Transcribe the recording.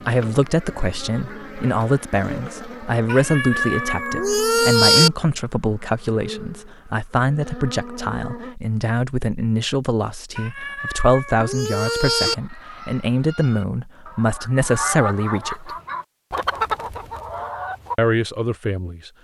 I have looked at the question in all its bearings. I have resolutely attacked it, and by incontrovertible calculations, I find that a projectile endowed with an initial velocity of 12,000 yards per second and aimed at the moon must necessarily reach it. Various other families